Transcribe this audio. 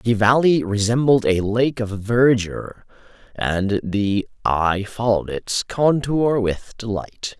The valley resembled a lake of verdure, and the eye followed its contour with delight.